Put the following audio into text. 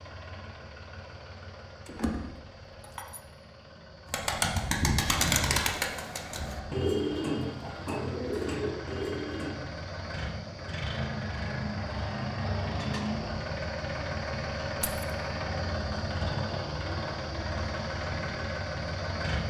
(no speech)